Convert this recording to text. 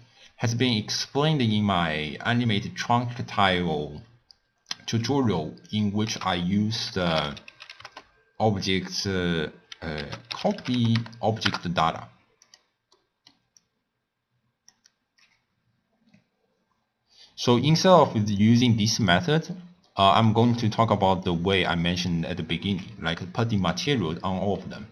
has been explained in my animated trunk tile tutorial, in which I used object copy object data. So instead of using this method, I'm going to talk about the way I mentioned at the beginning, like putting materials on all of them.